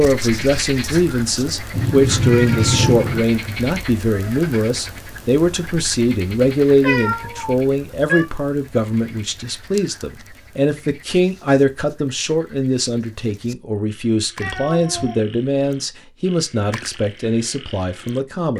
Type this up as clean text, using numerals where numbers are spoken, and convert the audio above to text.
of redressing grievances, which during this short reign could not be very numerous, they were to proceed in regulating and controlling every part of government which displeased them. And if the king either cut them short in this undertaking or refused compliance with their demands, he must not expect any supply from the commons.